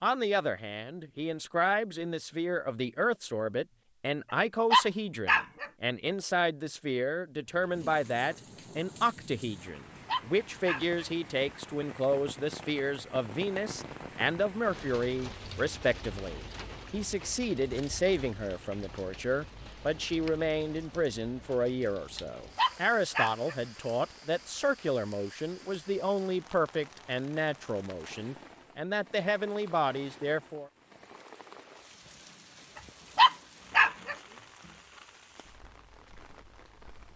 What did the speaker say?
On the other hand, he inscribes in the sphere of the Earth's orbit an icosahedron, and inside the sphere, determined by that, an octahedron, which figures he takes to enclose the spheres of Venus and of Mercury, respectively. He succeeded in saving her from the torture, but she remained in prison for a year or so. Aristotle had taught that circular motion was the only perfect and natural motion, and that the heavenly bodies, therefore...